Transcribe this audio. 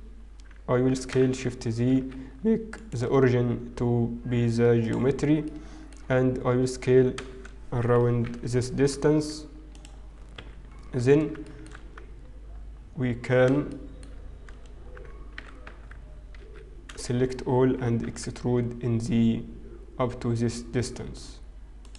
I will scale Shift Z, make the origin to be the geometry, and I will scale around this distance. Then we can select all and extrude in the up to this distance.